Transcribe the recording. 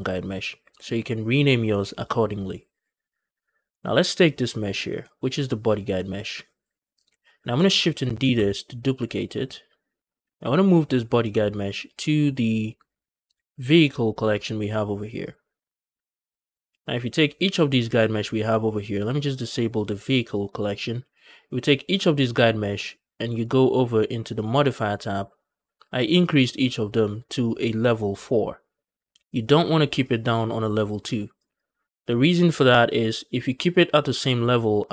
guide mesh, so you can rename yours accordingly. Now let's take this mesh here, which is the body guide mesh. Now I'm going to shift and D this to duplicate it. I want to move this body guide mesh to the vehicle collection we have over here. Now if you take each of these guide mesh we have over here, let me just disable the vehicle collection. If you take each of these guide mesh and you go over into the modifier tab, I increased each of them to a level 4. You don't want to keep it down on a level 2. The reason for that is if you keep it at the same level